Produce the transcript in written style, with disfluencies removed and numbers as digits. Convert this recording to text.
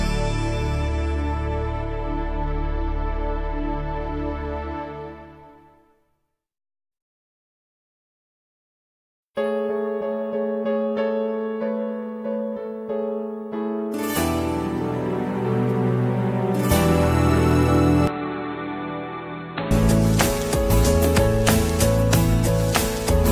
(no speech)